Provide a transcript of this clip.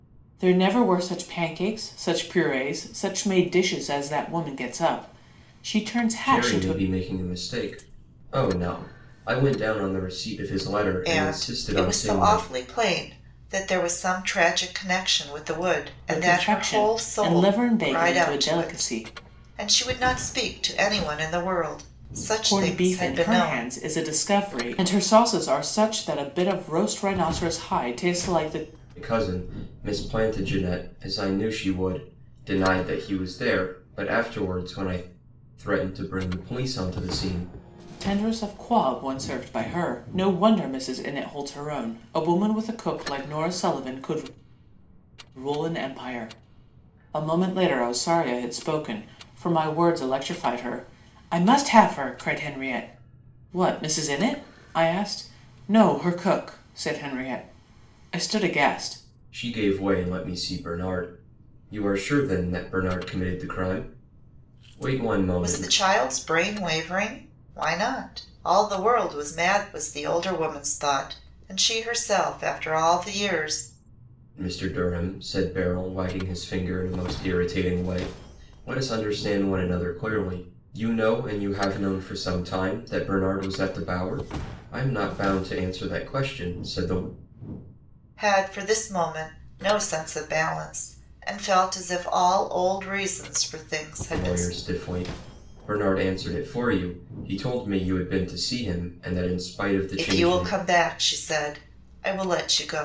There never were such pancakes, such purees, such made dishes as that woman gets up. She turns hash into... Jerry may be making a mistake. Oh, no. I went down on the receipt of his letter and insisted on saying... It was so awfully plain that there was some tragic connection with the wood, and that her whole soul and liver and bacon cried out a delicacy. And she would not speak to anyone in the world. Such corned beef in her hands is a discovery, and her sauces are such that a bit of roast rhinoceros hide tastes like the... cousin, Miss Plantagenet, as I knew she would, denied that he was there, but afterwards, when I threatened to bring the police onto the scene... Tenders of quab when served by her. No wonder Mrs. Innitt holds her own. A woman with a cook like Nora Sullivan could rule an empire. A moment later I was sorry I had spoken, for my words electrified her. I must have her, cried Henriette. What, Mrs. Innitt? I asked. No, her cook, said Henriette. I stood aghast. She gave way and let me see Bernard. You are sure, then, that Bernard committed the crime? Wait one moment. Was the child's brain wavering? Why not? All the world was mad, was the older woman's thought, and she herself, after all the years. Mr. Durham, said Beryl, wagging his finger in a most irritating way, let us understand one another clearly. You know, and you have known for some time, that Bernard was at the Bower? I am not bound to answer that question, said the... had, for this moment, no sense of balance, and felt as if all old reasons for things had been... Lawyer stiffly. Bernard answered it for you. He told me you had been to see him, and that in spite of the change... If you will come back, she said, I will let you go.